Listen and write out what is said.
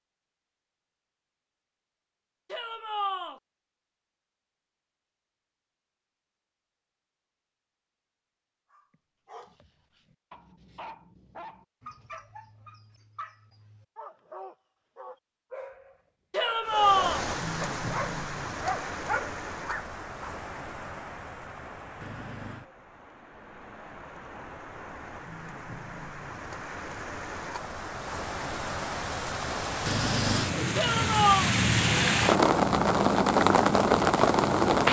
Kill them all!